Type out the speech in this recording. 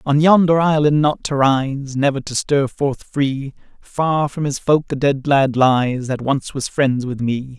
On yonder island not to rise, never to stir forth free, far from his folk a dead lad lies that once was friends with me.